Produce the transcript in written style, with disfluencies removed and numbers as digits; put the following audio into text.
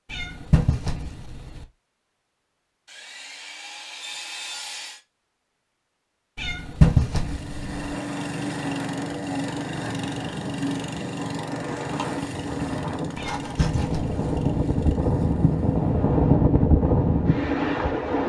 (no speech)